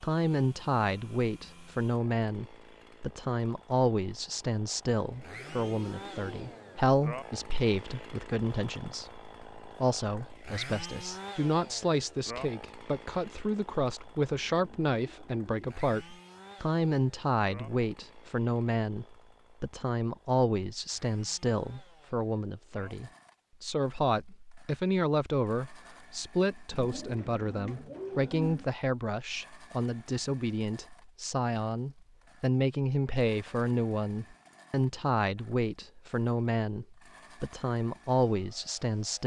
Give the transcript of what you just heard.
Time and tide wait for no man, but time always stands still for a woman of 30. Hell is paved with good intentions. Also, asbestos. Do not slice this cake, but cut through the crust with a sharp knife and break apart. Time and tide wait for no man, but time always stands still for a woman of 30. Serve hot. If any are left over, split, toast, and butter them, breaking the hairbrush on the disobedient scion, then making him pay for a new one. And tide wait for no man, but time always stands still.